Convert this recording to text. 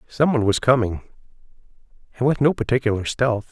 Someone was coming, and with no particular stealth.